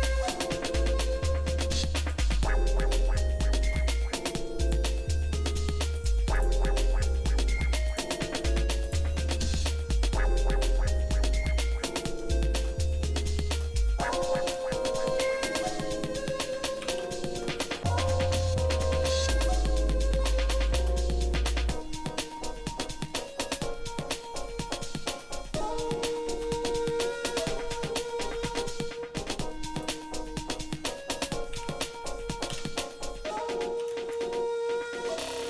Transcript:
(no speech)